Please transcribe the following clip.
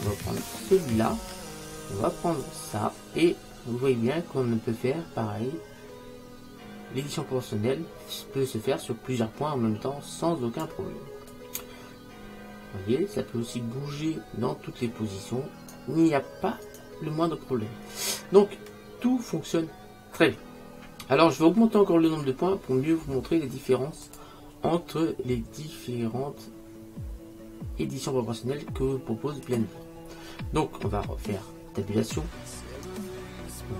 On va prendre celui-là, on va prendre ça, et vous voyez bien qu'on peut faire pareil. L'édition professionnelle peut se faire sur plusieurs points en même temps sans aucun problème. Vous voyez, ça peut aussi bouger dans toutes les positions. Il n'y a pas le moindre problème. Donc, tout fonctionne très bien. Alors, je vais augmenter encore le nombre de points pour mieux vous montrer les différences entre les différentes éditions proportionnelles que propose Blender. Donc, on va refaire tabulation.